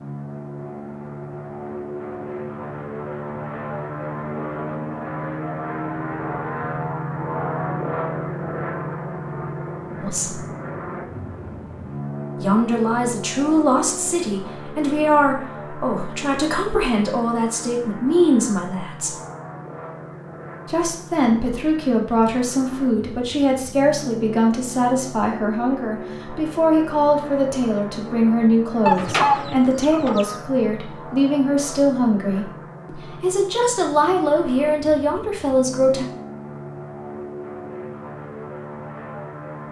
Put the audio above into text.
Yonder lies a true lost city, and we are, try to comprehend all that statement means, my lads. Just then Petruchio brought her some food, but she had scarcely begun to satisfy her hunger before he called for the tailor to bring her new clothes, and the table was cleared, leaving her still hungry. Is it just to lie low here until yonder fellows grow tired?